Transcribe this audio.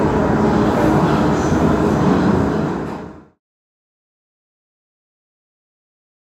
(no speech)